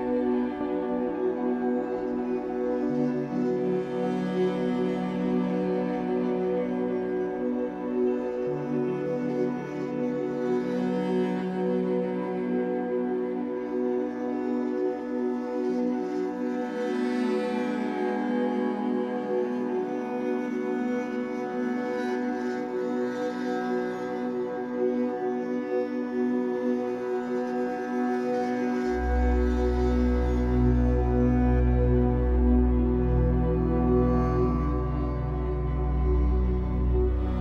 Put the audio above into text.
(no speech)